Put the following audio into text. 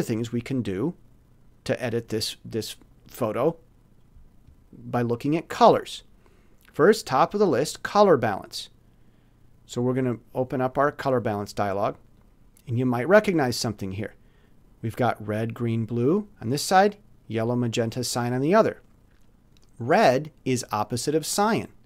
things we can do to edit this photo by looking at colors. First, top of the list, color balance. So we're going to open up our color balance dialog, and you might recognize something here. We've got red, green, blue on this side, yellow, magenta, cyan on the other. Red is opposite of cyan.